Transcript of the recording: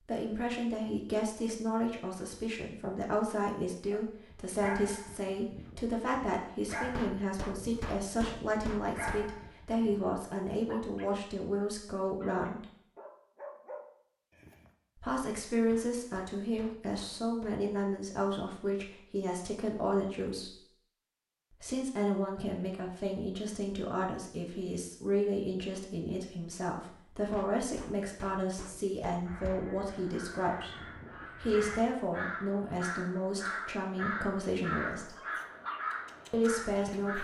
The impression that he gets this knowledge or suspicion from the outside is due, the scientists say, to the fact that his thinking has proceeded at such lightning-like speed that he was unable to watch the wheels go round. Past experiences are to him as so many lemons out of which he has taken all the juice. Since anyone can make a thing interesting to others if he is really interested in it himself, the thoracic makes others see and feel what he describes. He is therefore known as the most charming conversationalist. It spares no